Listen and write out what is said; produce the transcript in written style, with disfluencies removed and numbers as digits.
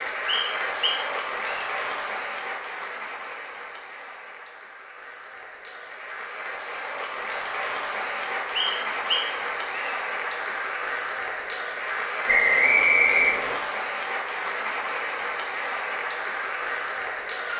(no speech)